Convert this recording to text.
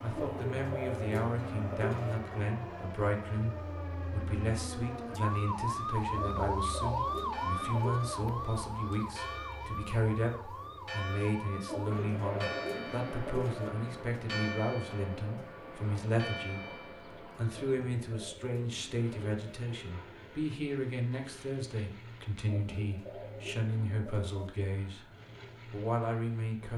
I thought the memory of the hour it came down that glen, a bridegroom, would be less sweet than the anticipation that I was soon, in a few months or possibly weeks, to be carried up and laid in its lonely hollow. That proposal unexpectedly roused Linton from his lethargy and threw him into a strange state of agitation. "Be here again next Thursday," continued he, shunning her puzzled gaze. But while I remained